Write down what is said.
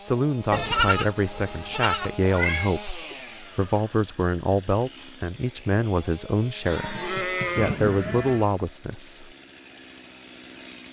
Saloons occupied every second shack at Yale and Hope. Revolvers were in all belts, and each man was his own sheriff. Yet there was little lawlessness.